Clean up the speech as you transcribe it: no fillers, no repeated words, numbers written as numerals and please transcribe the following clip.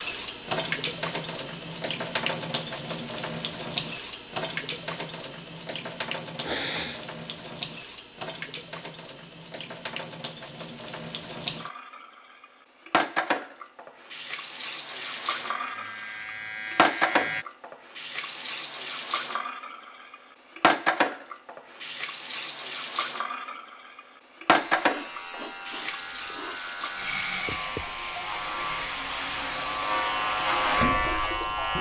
(no speech)